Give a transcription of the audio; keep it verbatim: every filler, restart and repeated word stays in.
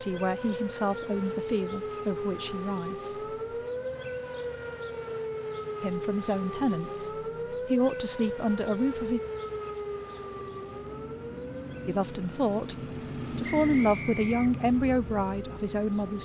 where he himself owns the fields over which he rides. Him from his own tenants, he ought to sleep under a roof of his. He had often thought to fall in love with a young embryo bride of his own mother's